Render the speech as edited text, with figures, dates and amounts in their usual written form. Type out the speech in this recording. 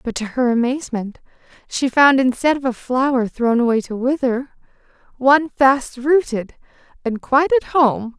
But to her amazement, she found instead of a flower thrown away to wither, one fast-rooted and quite at home